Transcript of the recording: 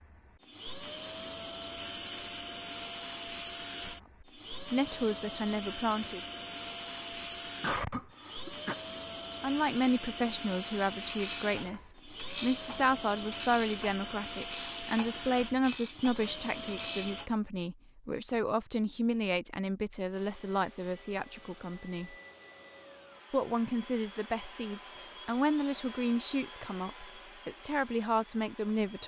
Nettles that are never planted. Unlike many professionals who have achieved greatness, Mr. Southard was thoroughly democratic, and displayed none of the snobbish tactics of his company, which so often humiliate and embitter the lesser lights of a theatrical company. What one considers the best seeds, and when the little green shoots come up, it's terribly hard to make them live at